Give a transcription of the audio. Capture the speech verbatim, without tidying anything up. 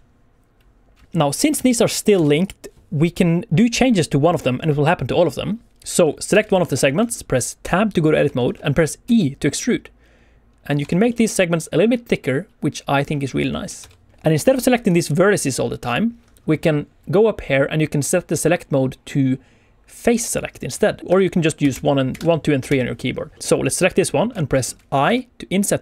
Now, since these are still linked, we can do changes to one of them and it will happen to all of them. So select one of the segments, press Tab to go to edit mode, and press E to extrude. And you can make these segments a little bit thicker, which I think is really nice. And instead of selecting these vertices all the time, we can go up here and you can set the select mode to face select instead. Or you can just use one, and, one, two, and three on your keyboard. So let's select this one and press I to inset